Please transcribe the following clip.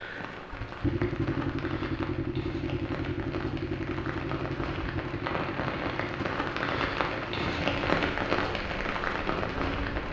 (no speech)